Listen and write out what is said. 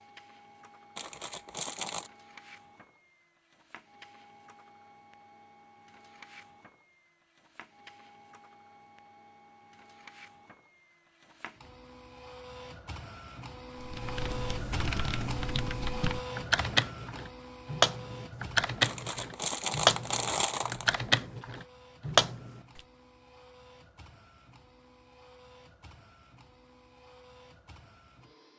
(no speech)